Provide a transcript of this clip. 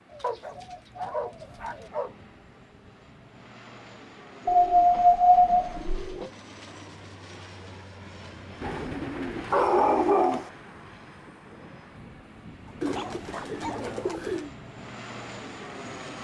(no speech)